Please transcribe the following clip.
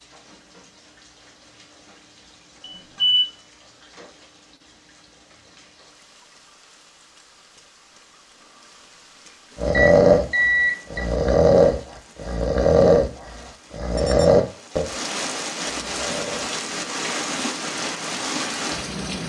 (no speech)